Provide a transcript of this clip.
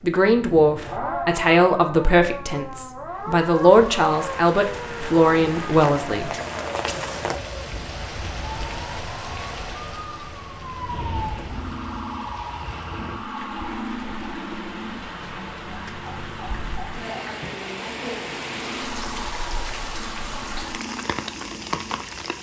The Green Dwarf, A Tale of the Perfect Tense, by the Lord Charles Albert Florian Wellesley.